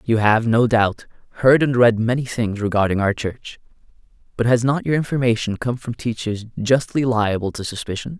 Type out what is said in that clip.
You have, no doubt, heard and read many things regarding our church. But has not your information come from teachers justly liable to suspicion?